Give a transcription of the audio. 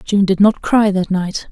June did not cry that night.